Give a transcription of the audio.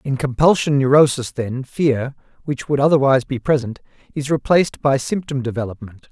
In compulsion neurosis, then, fear, which would otherwise be present, is replaced by symptom development.